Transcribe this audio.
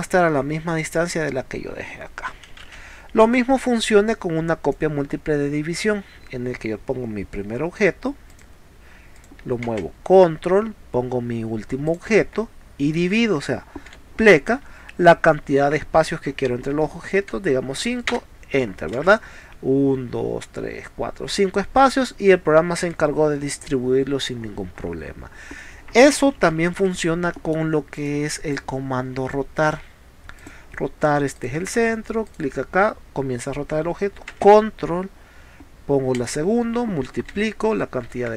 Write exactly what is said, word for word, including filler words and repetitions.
estar a la misma distancia de la que yo dejé acá. Lo mismo funciona con una copia múltiple de división, en el que yo pongo mi primer objeto, lo muevo control, pongo mi último objeto y divido, o sea, pleca la cantidad de espacios que quiero entre los objetos, digamos cinco, enter, ¿verdad? uno, dos, tres, cuatro, cinco espacios, y el programa se encargó de distribuirlo sin ningún problema. Eso también funciona con lo que es el comando rotar. Rotar, este es el centro, clic acá, comienza a rotar el objeto, control, pongo la segunda, multiplico la cantidad de